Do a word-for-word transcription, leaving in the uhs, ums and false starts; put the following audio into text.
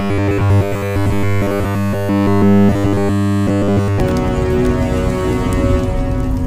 (no speech)